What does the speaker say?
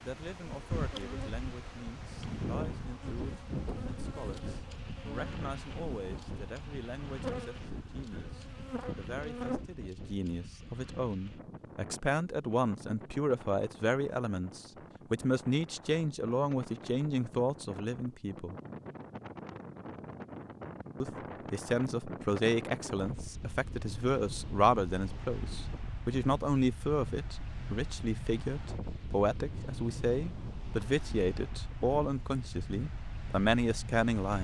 that live in authority with language means lies in truth and scholars, recognizing always that every language possesses a genius, a very fastidious genius of its own, expand at once and purify its very elements, which must needs change along with the changing thoughts of living people. His sense of prosaic excellence affected his verse rather than his prose, which is not only fervid, richly figured, poetic as we say, but vitiated, all unconsciously, by many a scanning line.